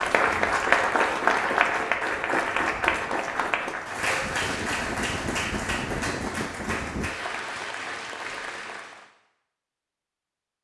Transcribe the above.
(no speech)